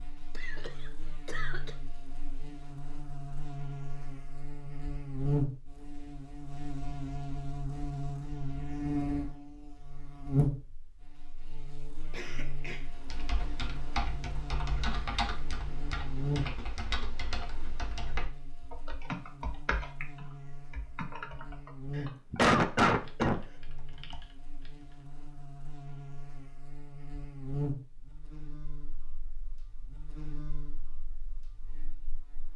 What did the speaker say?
(no speech)